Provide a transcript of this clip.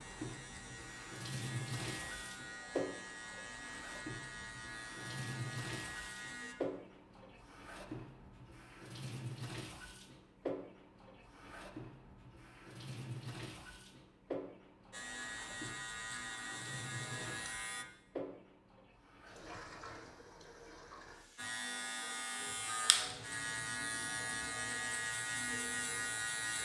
(no speech)